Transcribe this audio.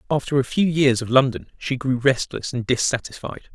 After a few years of London, she grew restless and dissatisfied.